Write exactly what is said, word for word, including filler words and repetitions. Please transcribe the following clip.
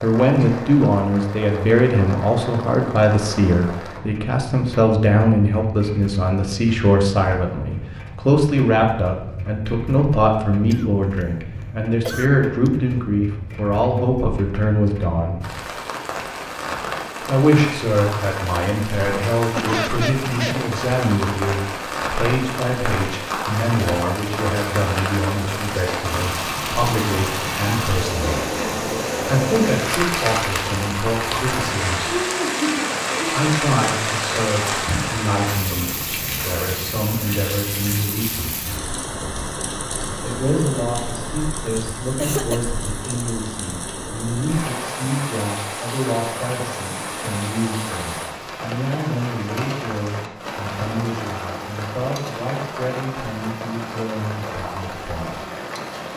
For when with due honors they had buried him also hard by the seer, they cast themselves down in helplessness on the seashore silently, closely wrapped up, and took no thought for meat or drink, and their spirit drooped in grief, for all hope of return was gone. I wish, sir, that my impaired health would permit me to examine with you, page by page, the memoir which you have done of your own destiny, publicly and personally. I think I could offer some important criticisms. I try to serve enlightenment, whereas some endeavor to mislead me. It rose aloft to steep cliffs, looking towards the continual sea, and beneath its steep rock, other rocks by the sea, and the views there. And now and then the waves rose, and thunder was loud, and the clouds widespreading and into the flowing of the storm.